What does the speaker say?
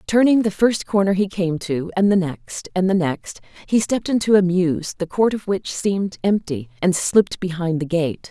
Turning the first corner he came to, and the next, he stepped into a mews, the court of which seemed empty, and slipped behind the gate.